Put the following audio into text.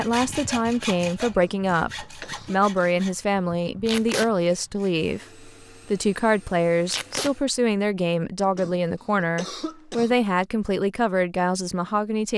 At last the time came for breaking up, Melbury and his family being the earliest to leave. The two card players still pursuing their game doggedly in the corner, where they had completely covered Giles's mahogany table